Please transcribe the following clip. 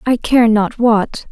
I care not what.